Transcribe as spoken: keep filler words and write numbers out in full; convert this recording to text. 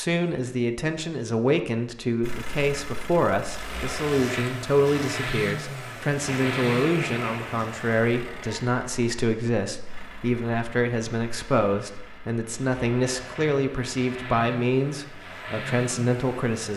Soon as the attention is awakened to the case before us, this illusion totally disappears. Transcendental illusion, on the contrary, does not cease to exist, even after it has been exposed, and its nothingness clearly perceived by means of transcendental criticism.